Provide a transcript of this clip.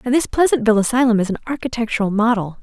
And this Pleasantville Asylum is an architectural model.